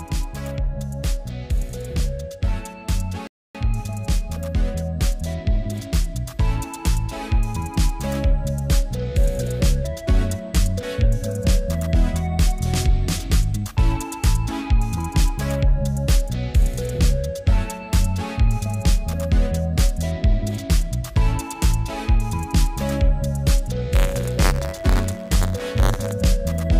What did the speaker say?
(no speech)